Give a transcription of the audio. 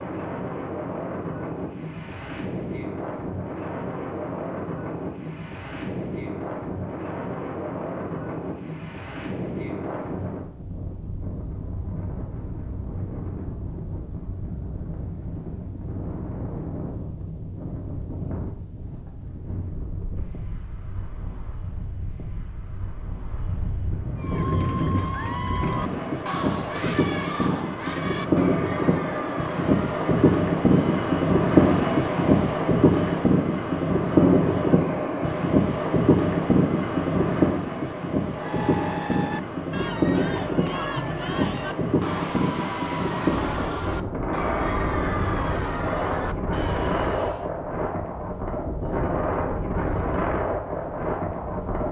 (no speech)